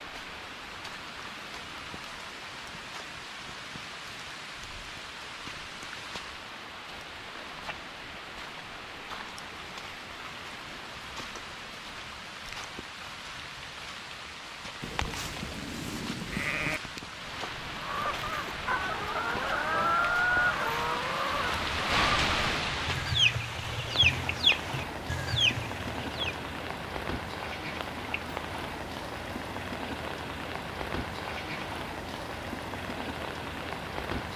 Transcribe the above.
(no speech)